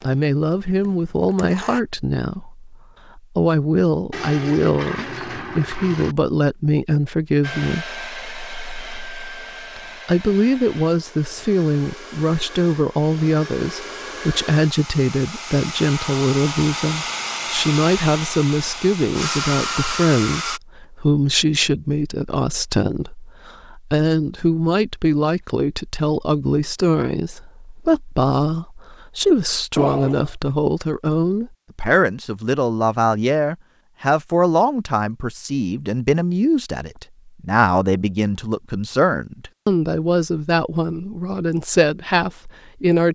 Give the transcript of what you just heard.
I may love him with all my heart now. Oh, I will, if he will but let me and forgive me. I believe it was this feeling rushed over all the others which agitated that gentle little bosom. She might have some misgivings about the friends whom she should meet at Ostend, and who might be likely to tell ugly stories. But bah, she was strong enough to hold her own. The parents of little La Valliere have for a long time perceived and been amused at it. Now they begin to look concerned. And I was of that one, Rawdon said, half inarticulate.